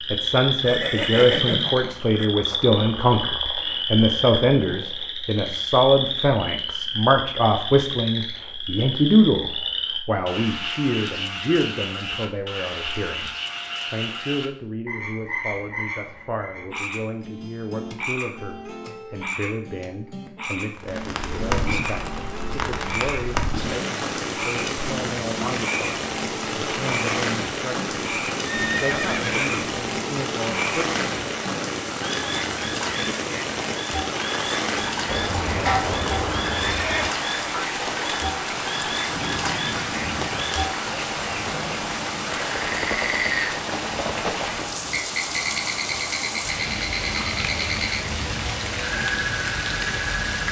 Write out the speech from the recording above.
At sunset, the garrison of Fort Slatter was still unconquered, and the South Enders, in a solid phalanx, marched off whistling Yankee Doodle, while we cheered and jeered them until they were out of hearing. I am sure that the reader who has followed me thus far will be willing to hear what became of her, and Sailor Ben, and Miss Abigail, and the captain. It was glorious to know there was a small man along with them, the hand of him instructed, because of the reading in it all personally.